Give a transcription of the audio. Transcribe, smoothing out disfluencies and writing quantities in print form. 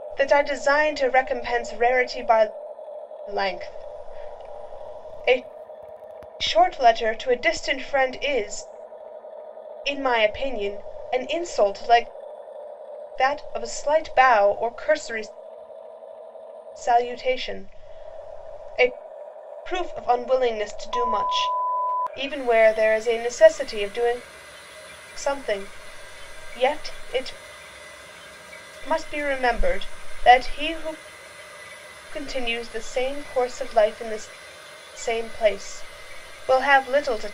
that are designed to recompense rarity by length. A short letter to a distant friend is, in my opinion, an insult like that of a slight bow or cursory salutation, a proof of unwillingness to do much, even where there is a necessity of doing something. Yet it must be remembered that he who continues the same course of life in the same place will have little to